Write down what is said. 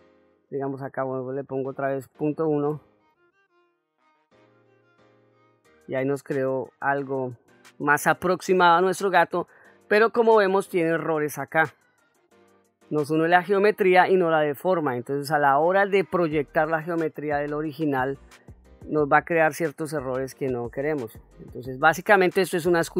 digamos acá, bueno, le pongo otra vez .1 y ahí nos creó algo más aproximado a nuestro gato, pero como vemos tiene errores acá. Nos une la geometría y no la deforma, entonces a la hora de proyectar la geometría del original nos va a crear ciertos errores que no queremos. Entonces básicamente esto es una escultura.